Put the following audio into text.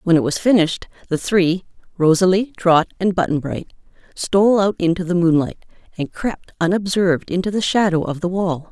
When it was finished, the three, Rosalie, Trot, and Button-Bright, stole out into the moonlight and crept unobserved into the shadow of the wall.